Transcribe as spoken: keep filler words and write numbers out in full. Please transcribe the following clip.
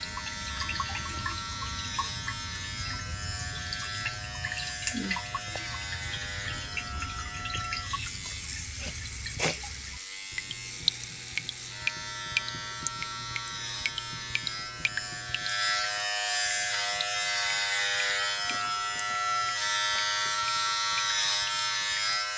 (no speech)